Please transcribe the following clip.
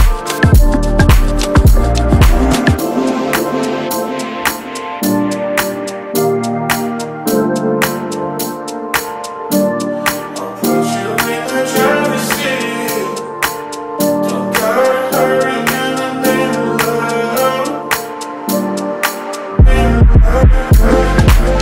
(no speech)